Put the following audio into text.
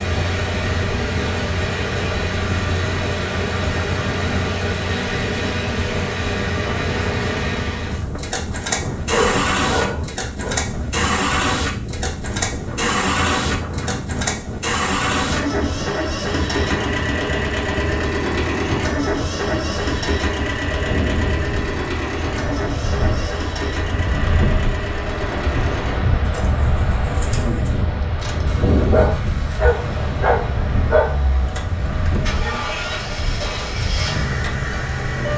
(no speech)